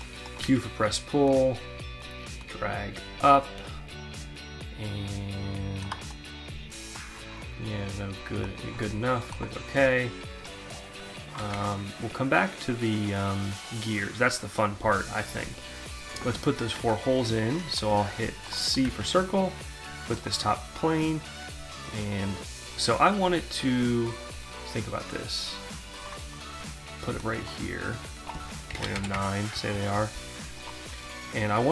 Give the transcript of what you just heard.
Q for press pull, drag up, and yeah, no good enough, click OK. We'll come back to the gears. That's the fun part, I think. Let's put those 4 holes in. So I'll hit C for circle, click this top plane, and so I want it to, think about this, put it right here, 0.09, say they are, and I want